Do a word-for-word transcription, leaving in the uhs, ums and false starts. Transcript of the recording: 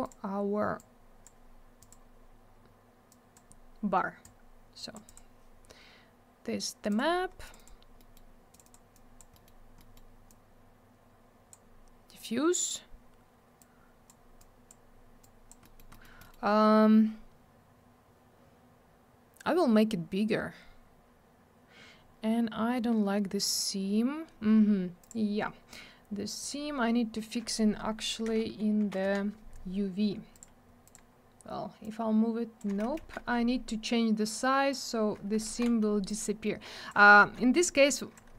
our bar. So this is the map. Diffuse. Um, I will make it bigger. And I don't like this seam. Mm-hmm. Yeah. The seam I need to fix in actually in the U V. Well, if I'll move it, nope. I need to change the size so the seam will disappear. Uh, in this case,